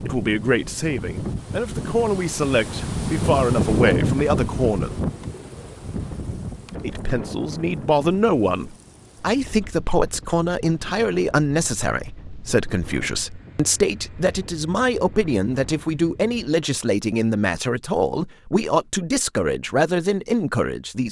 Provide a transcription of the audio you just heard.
It will be a great saving, and if the corner we select be far enough away from the other corner. 8 pencils need bother no one. I think the poet's corner entirely unnecessary, said Confucius, and state that it is my opinion that if we do any legislating in the matter at all, we ought to discourage rather than encourage these